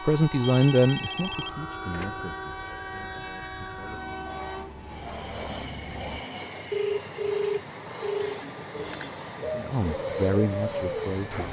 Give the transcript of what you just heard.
Present design then is not to teach the method become very much afraid to